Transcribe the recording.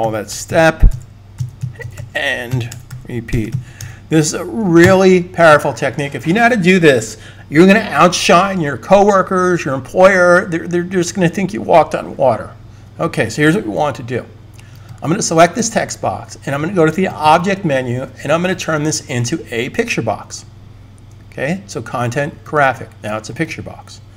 that step and repeat. This is a really powerful technique. If you know how to do this, you're going to outshine your coworkers, your employer. They're just going to think you walked on water. Okay, so here's what we want to do. I'm going to select this text box, and I'm going to go to the object menu, and I'm going to turn this into a picture box. Okay, so content graphic. Now it's a picture box.